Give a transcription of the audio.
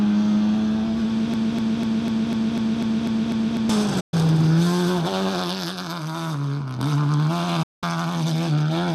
(no speech)